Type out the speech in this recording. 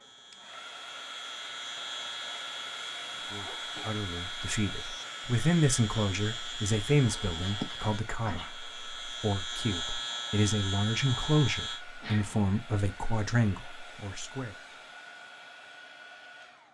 Utterly defeated. Within this enclosure is a famous building called the Kaaba, or Cube. It is a large enclosure in the form of a quadrangle, or square.